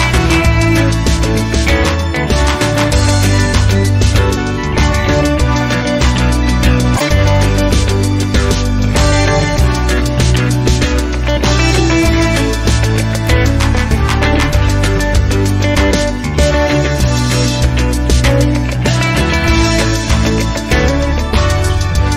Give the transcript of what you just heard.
(no speech)